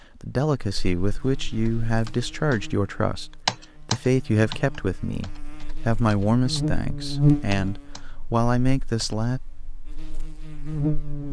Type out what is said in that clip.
the delicacy with which you have discharged your trust, the faith you have kept with me, have my warmest thanks, and, while I make this